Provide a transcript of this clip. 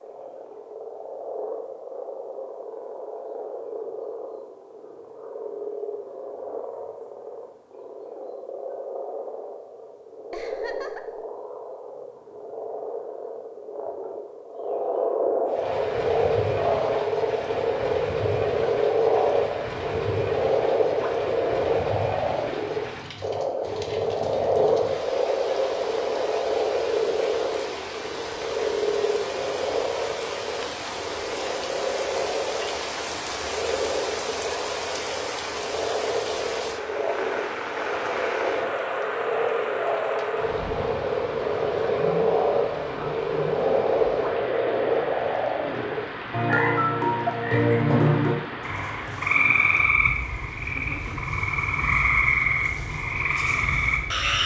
(no speech)